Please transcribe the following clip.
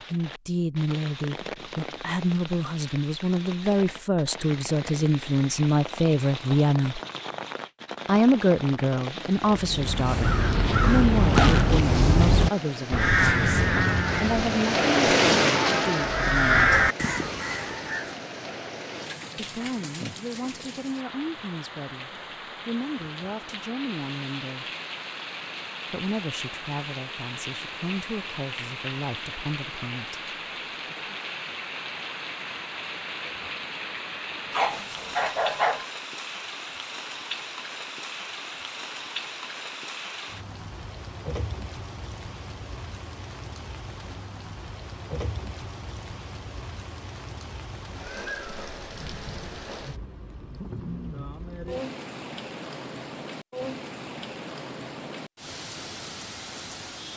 Indeed, milady, your admirable husband was one of the very first to exert his influence in my favour at Vienna. I am a Girton girl, an officer's daughter, no more a good woman than most others of my class, and I have nothing whatever to do for the moment. But then you'll want to be getting your own things ready. Remember, you're off to Germany on Monday. But whenever she travelled, I fancy, she clung to her coat as if her life depended upon it.